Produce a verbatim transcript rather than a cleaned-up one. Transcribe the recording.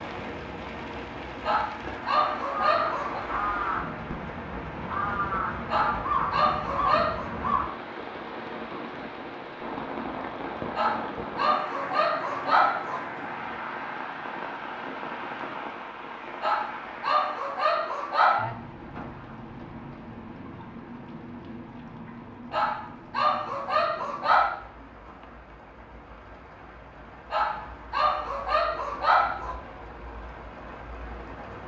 (no speech)